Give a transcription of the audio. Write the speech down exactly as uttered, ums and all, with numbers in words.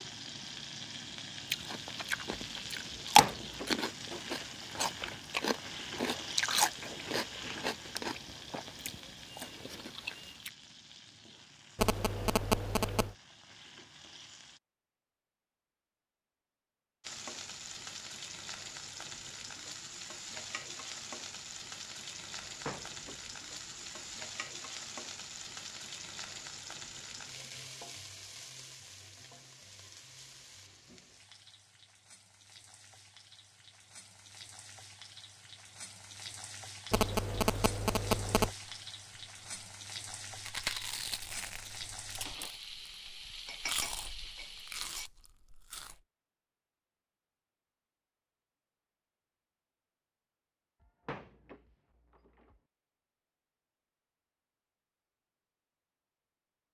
(no speech)